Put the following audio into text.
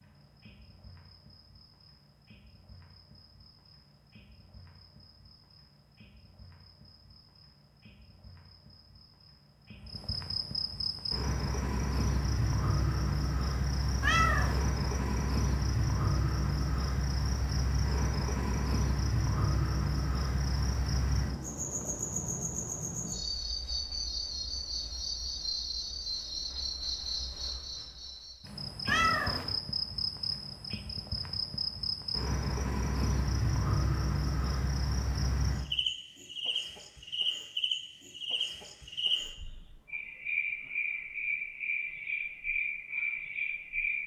(no speech)